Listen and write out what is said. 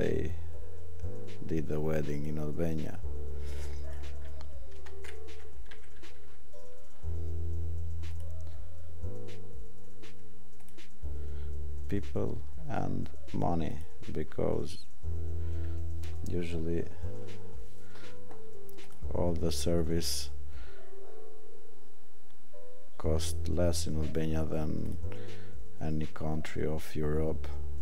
They did the wedding in Albania. People and money, because usually all the service cost less in Albania than any country of Europe.